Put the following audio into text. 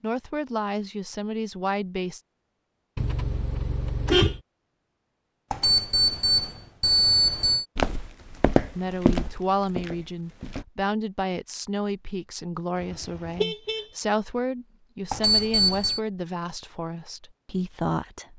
Northward lies Yosemite's wide basin. Meadowy Tuolumne region, bounded by its snowy peaks in glorious array. Southward, Yosemite, and westward the vast forest. He thought.